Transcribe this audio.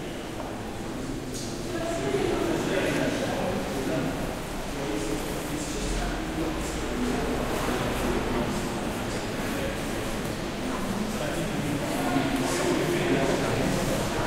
(no speech)